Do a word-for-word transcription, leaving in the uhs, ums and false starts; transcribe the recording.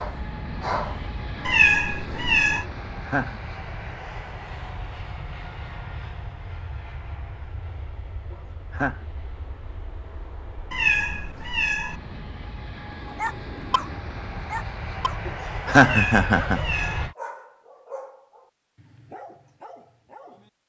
(no speech)